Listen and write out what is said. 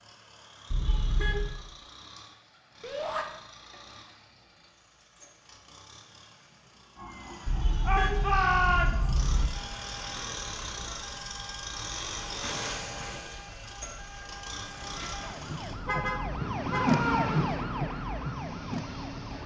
(no speech)